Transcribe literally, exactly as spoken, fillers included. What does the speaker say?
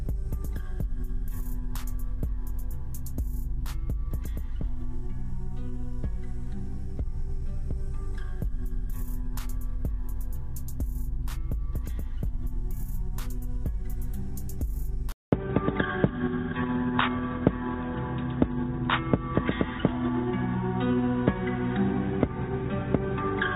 (no speech)